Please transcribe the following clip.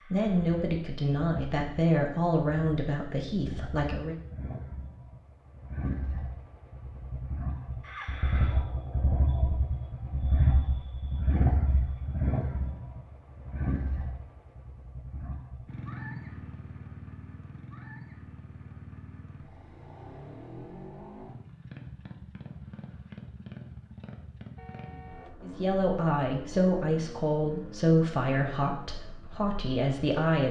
Then nobody could deny that there, all round about the heath, like a yellow eye, so ice cold, so fire hot, haughty as the eye of